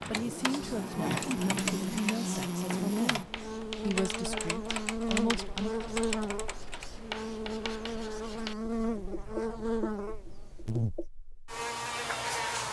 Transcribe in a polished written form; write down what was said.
but he seemed to have mentioned female sex as for men. He was discreet, almost unimpressive.